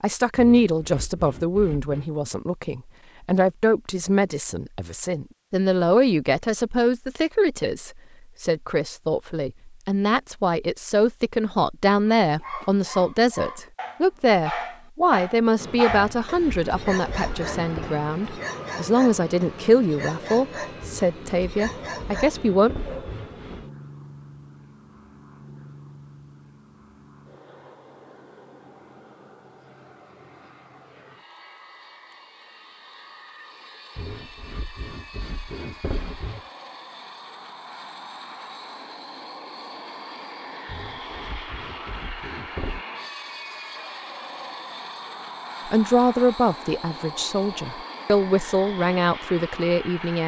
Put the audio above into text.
I stuck a needle just above the wound when he wasn't looking, and I've doped his medicine ever since." "Then the lower you get, I suppose, the thicker it is," said Chris thoughtfully. "And that's why it's so thick and hot down there on the salt desert. Look there. Why, there must be about 100 up on that patch of sandy ground." "As long as I didn't kill you, Raffle," said Tavia, "I guess we won't." And rather above the average soldier. The whistle rang out through the clear evening air.